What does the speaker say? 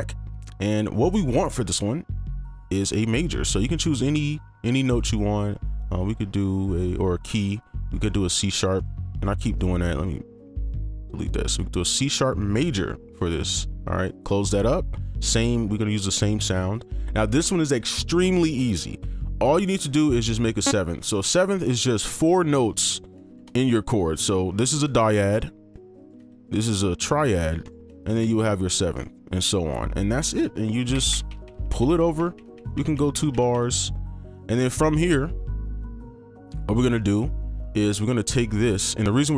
And what we want for this one is a major. So you can choose any note you want. We could do a key. We could do a C sharp, and I keep doing that. Let me delete that. So we can do a C sharp major for this. All right, close that up. We're gonna use the same sound. Now this one is extremely easy. All you need to do is just make a 7th. So 7th is just 4 notes in your chord. So this is a dyad, this is a triad, and then you have your 7th, and so on. And that's it. And you just pull it over. You can go 2 bars. And then from here, what we're gonna do is we're gonna take this, and the reason